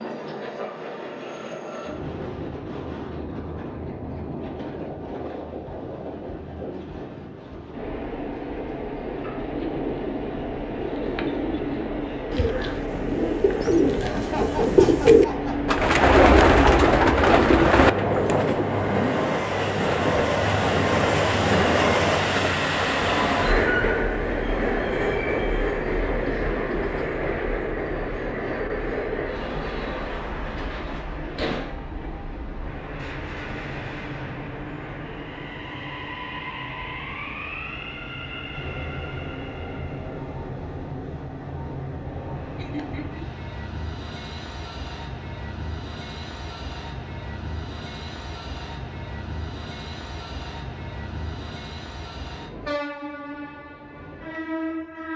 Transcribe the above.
(no speech)